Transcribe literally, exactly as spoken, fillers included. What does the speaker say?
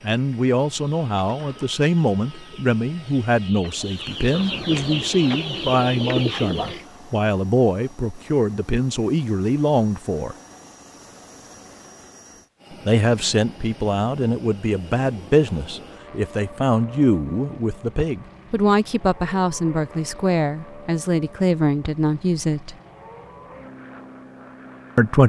And we also know how, at the same moment, Remy, who had no safety pin, was received by Moncharmin, while the boy procured the pin so eagerly longed for. They have sent people out, and it would be a bad business if they found you with the pig. But why keep up a house in Berkeley Square, as Lady Clavering did not use it?